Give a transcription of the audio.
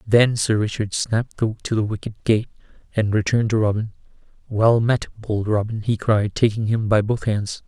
Then Sir Richard snapped to the wicket gate and returned to Robin. "Well met, bold Robin," he cried, taking him by both hands.